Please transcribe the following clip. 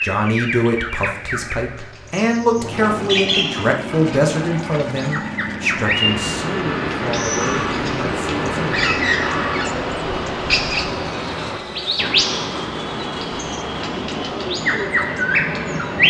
Johnny Dooit puffed his pipe and looked carefully at the dreadful desert in front of him, stretching slowly far away.